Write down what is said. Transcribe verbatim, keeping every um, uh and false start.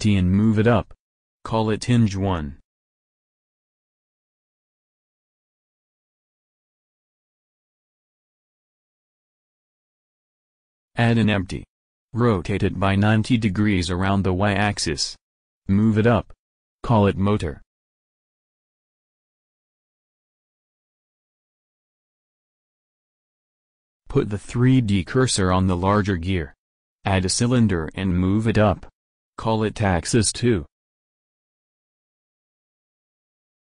T and move it up. Call it hinge one. Add an empty. Rotate it by ninety degrees around the y-axis. Move it up. Call it motor. Put the three D cursor on the larger gear. Add a cylinder and move it up. Call it axis two.